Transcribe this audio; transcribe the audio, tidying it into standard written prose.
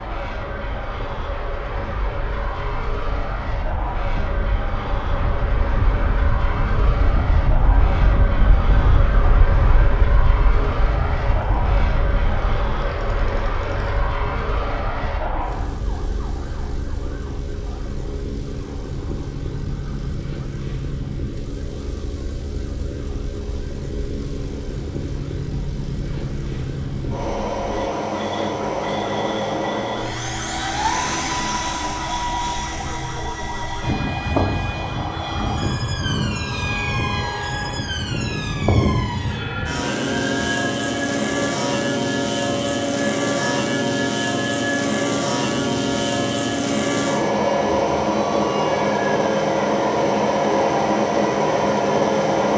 (no speech)